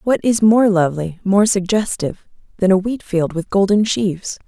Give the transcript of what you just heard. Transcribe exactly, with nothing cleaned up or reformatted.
What is more lovely, more suggestive, than a wheat field with golden sheaves?